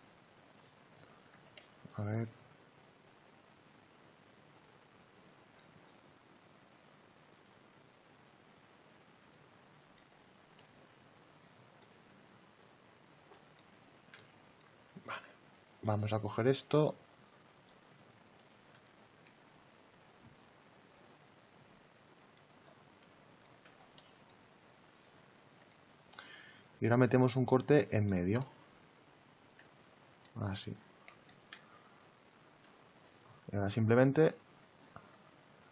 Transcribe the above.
A ver. Vale. Vamos a coger esto. Y ahora metemos un corte en medio. Así. Y ahora simplemente